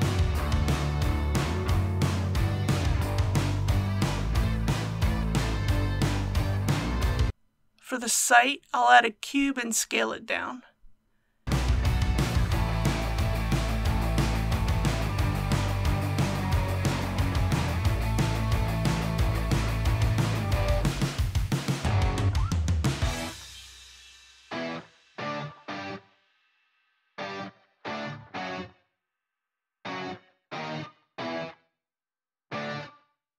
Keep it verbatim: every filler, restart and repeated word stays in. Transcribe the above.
For the sight, I'll add a cube and scale it down.